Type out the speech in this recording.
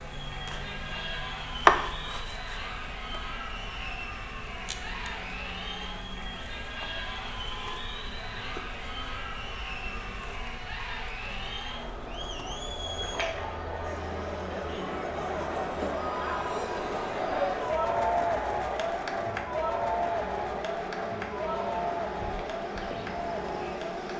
(no speech)